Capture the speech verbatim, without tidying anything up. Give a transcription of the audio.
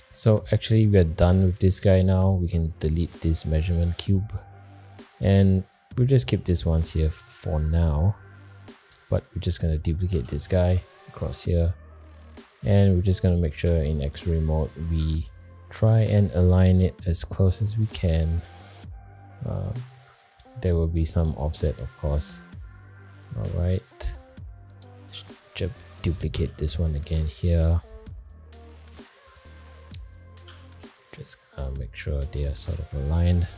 So actually we are done with this guy now. We can delete this measurement cube and we'll just keep this ones here for now, but we're just going to duplicate this guy across here, and we're just going to make sure in X-ray mode we try and align it as close as we can. Um, there will be some offset, of course. All right, just duplicate this one again here. Just uh, make sure they are sort of aligned.